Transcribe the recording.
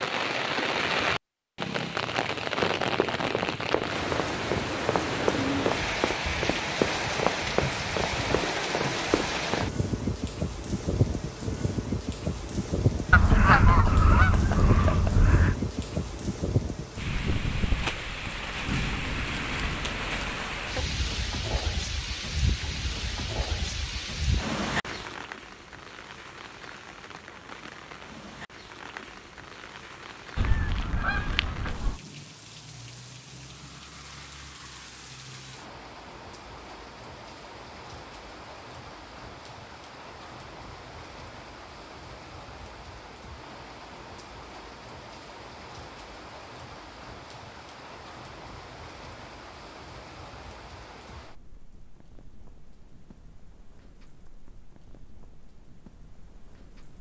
(no speech)